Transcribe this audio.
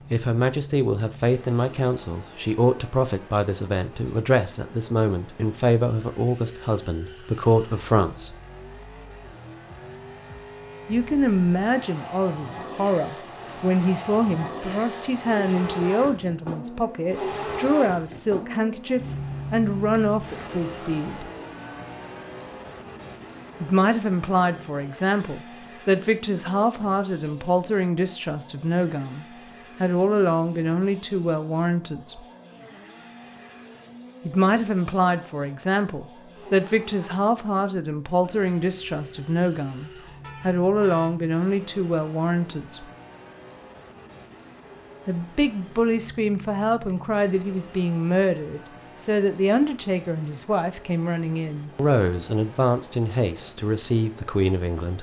If Her Majesty will have faith in my counsels, she ought to profit by this event to address at this moment in favour of her august husband, the court of France." You can imagine Oliver's horror when he saw him thrust his hand into the old gentleman's pocket, draw out a silk handkerchief, and run off at full speed. It might have implied, for example, that Victor's half-hearted and paltering distrust of Nogain had all along been only too well warranted. It might have implied, for example, that Victor's half-hearted and paltering distrust of Nogain had all along been only too well warranted. The big bully screamed for help and cried that he was being murdered, so that the undertaker and his wife came running in, rose and advanced in haste to receive the Queen of England.